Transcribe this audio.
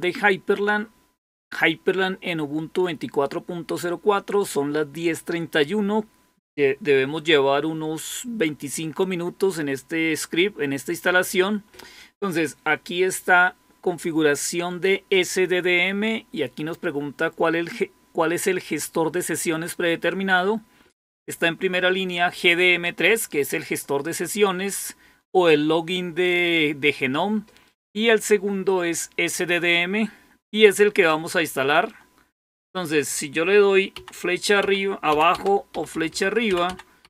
de Hyprland en Ubuntu 24.04. Son las 10:31. Debemos llevar unos 25 minutos en este script, en esta instalación. Entonces aquí está configuración de SDDM y aquí nos pregunta cuál es el gestor de sesiones predeterminado. Está en primera línea GDM3, que es el gestor de sesiones o el login de Genome. Y el segundo es SDDM y es el que vamos a instalar. Entonces, si yo le doy flecha arriba, abajo o flecha arriba,